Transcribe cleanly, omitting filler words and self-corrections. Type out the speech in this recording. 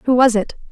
Who was it?